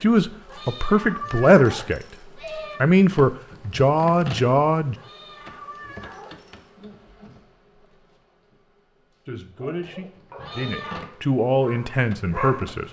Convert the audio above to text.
She was a perfect blatherskate. I mean, for jaw. As good as she did it, to all intents and purposes.